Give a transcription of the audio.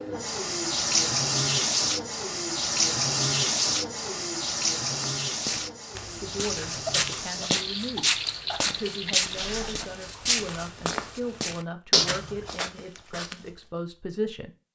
His orders that the candle be removed, because he had no other gunner cool enough and skillful enough to work it in its present exposed position.